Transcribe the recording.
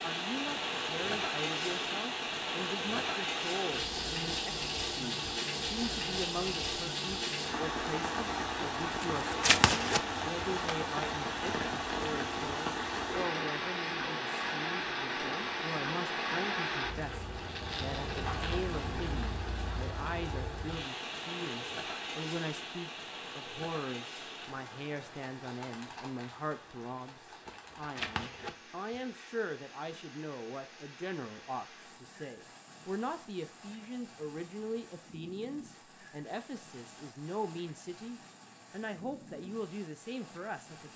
Are you not carried out of yourself? And does not your soul, when you execute, seem to be among the persons or places of which you are speaking, whether they are in ships or ashore, or wherever may be the scene of your work? For I must frankly confess that at the tale of pity my eyes are filled with tears, and when I speak of horrors my hair stands on end and my heart throbs. I am sure that I should know what a general ought to say. Were not the Ephesians originally Athenians? And Ephesus is no mean city, and I hope that you will do the same for us at the